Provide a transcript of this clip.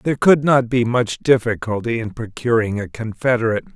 There could not be much difficulty in procuring a confederate.